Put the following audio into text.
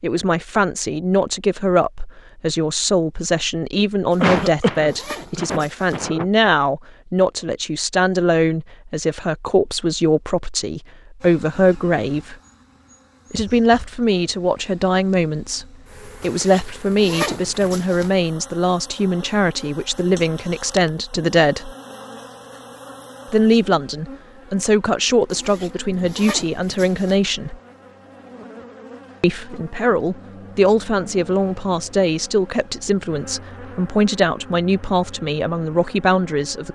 It was my fancy not to give her up as your sole possession, even on her deathbed. It is my fancy now not to let you stand alone as if her corpse was your property, over her grave. It had been left for me to watch her dying moments. It was left for me to bestow on her remains the last human charity which the living can extend to the dead. Then leave London, and so cut short the struggle between her duty and her inclination. If in peril, the old fancy of long past days still kept its influence, and pointed out my new path to me among the rocky boundaries of the